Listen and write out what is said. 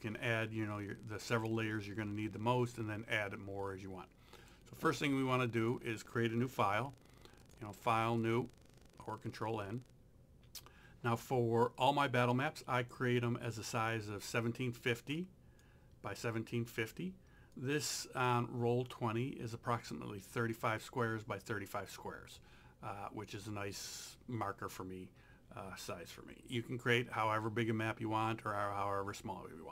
can add, you know, the several layers you're going to need the most, and then add more as you want. So first thing we want to do is create a new file. You know, File, New, or Control-N. Now for all my battle maps, I create them as a size of 1750 by 1750. This on Roll20 is approximately 35 squares by 35 squares, which is a nice marker for me, size for me. You can create however big a map you want or however small you want.